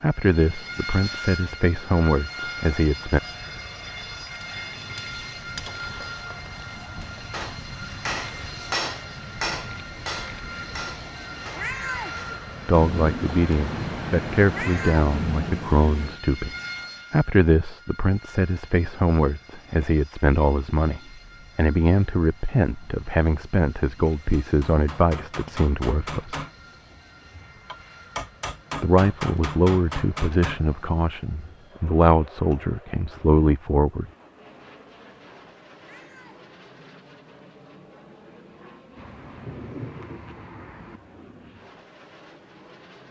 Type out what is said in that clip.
After this, the prince set his face homewards, as he had spent. Dog-like obedience sat carefully down like a crone stooping. After this, the prince set his face homewards, as he had spent all his money, and he began to repent of having spent his gold pieces on advice that seemed worthless. The rifle was lowered to a position of caution, and the loud soldier came slowly forward.